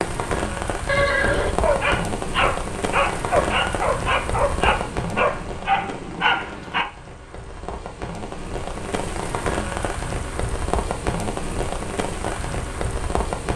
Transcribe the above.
(no speech)